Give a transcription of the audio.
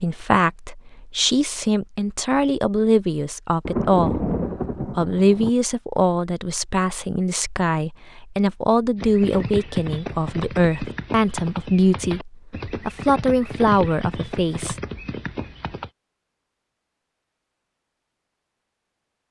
In fact, she seemed entirely oblivious of it all, oblivious of all that was passing in the sky and of all the dewy awakening of the earth, phantom of beauty, a fluttering flower of a face.